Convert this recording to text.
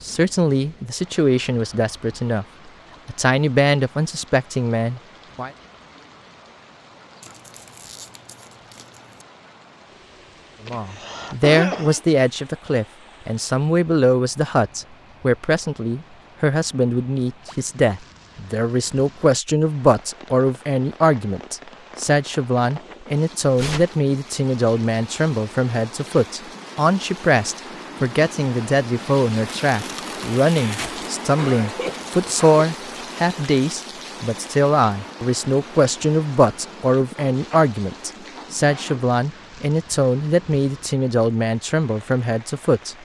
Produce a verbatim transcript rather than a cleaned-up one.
Certainly, the situation was desperate enough. A tiny band of unsuspecting men What? There was the edge of the cliff, and some way below was the hut, where presently her husband would meet his death. "There is no question of but or of any argument," said Chauvelin in a tone that made the timid old man tremble from head to foot. On she pressed, forgetting the deadly foe in her track, running, stumbling, footsore, half-dazed, but still on. "There is no question of but or of any argument," said Chauvelin in a tone that made the timid old man tremble from head to foot.